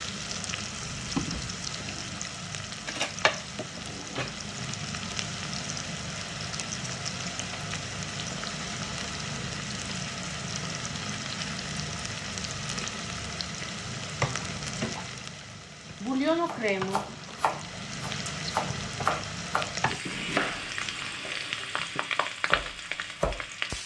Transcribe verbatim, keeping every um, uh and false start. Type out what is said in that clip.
Bullion o cremo?